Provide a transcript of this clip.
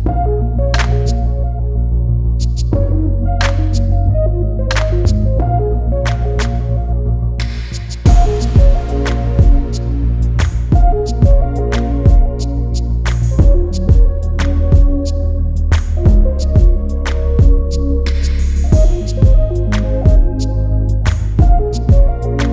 (no speech)